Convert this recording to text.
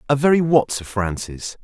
A very what, Sir Francis?